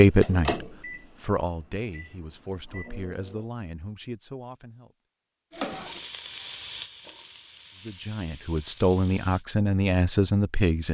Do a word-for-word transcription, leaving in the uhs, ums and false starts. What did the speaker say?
escape at night, for all day he was forced to appear as the lion whom she had so often helped. The giant who had stolen the oxen and the asses and the pigs